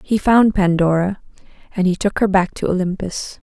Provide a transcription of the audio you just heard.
He found Pandora, and he took her back to Olympus.